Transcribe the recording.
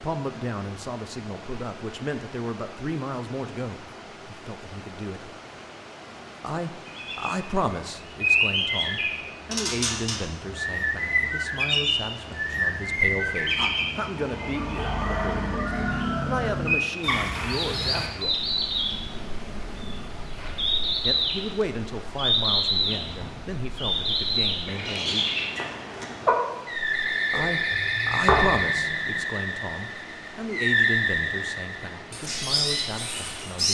Tom looked down and saw the signal put up, which meant that there were but 3 miles more to go. He felt that he could do it. I promise, exclaimed Tom, and the aged inventor sank back with a smile of satisfaction on his pale face. I'm gonna beat you, the boy boasted, and I haven't a machine like yours after all. Yet he would wait until 5 miles from the end, and then he felt that he could gain and maintain the lead. I promise, exclaimed Tom, and the aged inventor sank back with a smile of satisfaction on his